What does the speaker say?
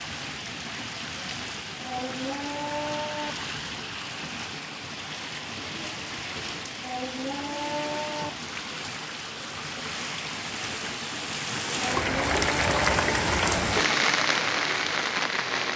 (no speech)